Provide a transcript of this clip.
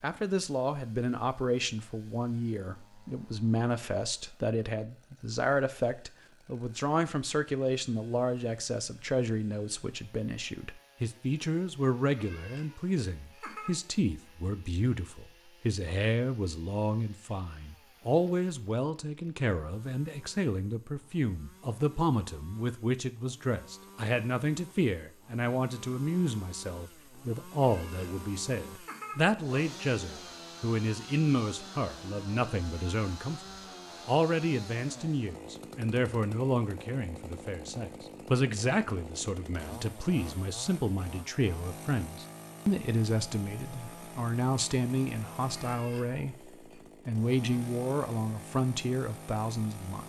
After this law had been in operation for 1 year, it was manifest that it had the desired effect of withdrawing from circulation the large excess of treasury notes which had been issued. His features were regular and pleasing. His teeth were beautiful. His hair was long and fine, always well taken care of and exhaling the perfume of the pomatum with which it was dressed. I had nothing to fear, and I wanted to amuse myself with all that would be said. That late Jesuit, who in his inmost heart loved nothing but his own comfort, already advanced in years, and therefore no longer caring for the fair sex, was exactly the sort of man to please my simple-minded trio of friends. It is estimated are now standing in hostile array and waging war along a frontier of thousands of miles.